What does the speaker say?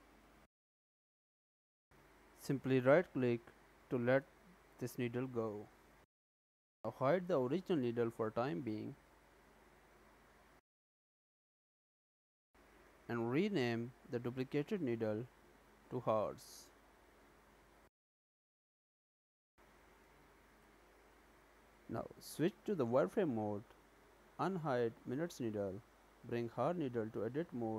Simply right-click to let this needle go. Now hide the original needle for time being and rename the duplicated needle to hearts. Now switch to the wireframe mode, unhide minutes needle, bring heart needle to edit mode